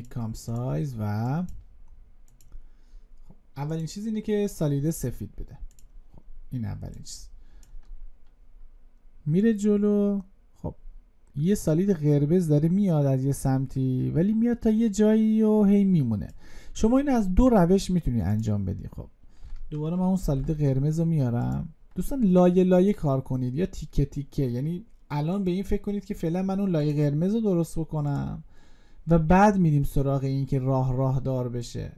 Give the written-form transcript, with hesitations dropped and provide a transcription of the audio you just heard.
کام سایز و اولین چیز اینه که سالید سفید بده. خب این اولین چیز. میره جلو. خب یه سالید قرمز داره میاد از یه سمتی ولی میاد تا یه جایی و هی میمونه. شما این از دو روش میتونی انجام بدی. خب دوباره من اون سالید قرمز رو میارم. دوستان لایه لایه کار کنید یا تیکه تیکه، یعنی الان به این فکر کنید که فعلا من اون لایه قرمز رو درست بکنم و بعد میریم سراغ این که راه دار بشه.